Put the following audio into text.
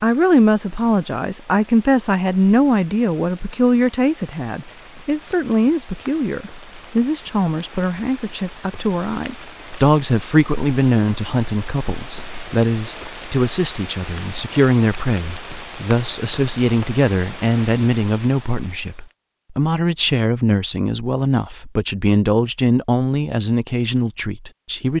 I really must apologize. I confess I had no idea what a peculiar taste it had. It certainly is peculiar." Mrs. Chalmers put her handkerchief up to her eyes. "Dogs have frequently been known to hunt in couples, that is, to assist each other in securing their prey, thus associating together and admitting of no partnership. A moderate share of nursing is well enough, but should be indulged in only as an occasional treat." He